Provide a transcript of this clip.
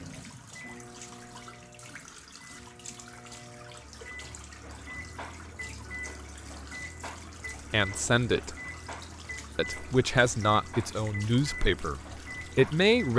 And send it. Which has not its own newspaper. It may